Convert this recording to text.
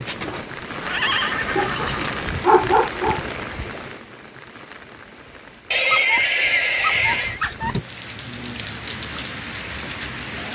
(no speech)